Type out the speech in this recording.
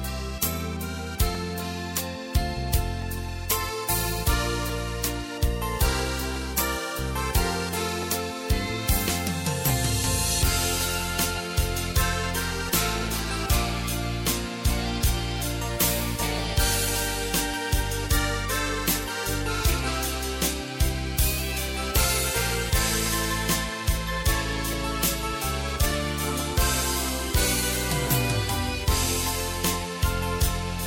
(no speech)